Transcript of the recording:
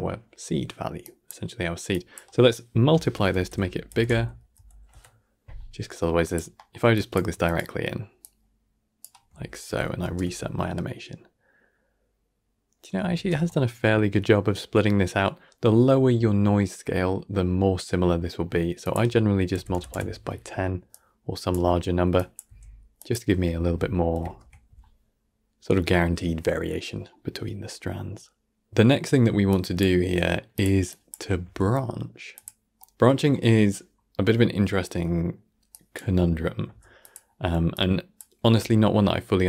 our seed value, essentially our seed. So let's multiply this to make it bigger, just because otherwise if I just plug this directly in, like so, and I reset my animation, do you know, actually it has done a fairly good job of splitting this out. The lower your noise scale, the more similar this will be. So I generally just multiply this by 10 or some larger number, just to give me a little bit more sort of guaranteed variation between the strands. The next thing that we want to do here is to branch. Branching is a bit of an interesting conundrum, and honestly not one that I fully